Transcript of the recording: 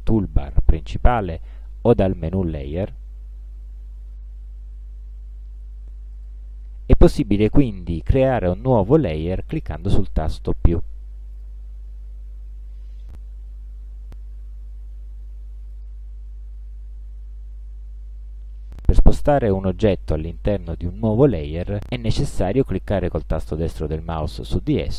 toolbar principale o dal menu layer. È possibile quindi creare un nuovo layer cliccando sul tasto più. Per spostare un oggetto all'interno di un nuovo layer è necessario cliccare col tasto destro del mouse su di esso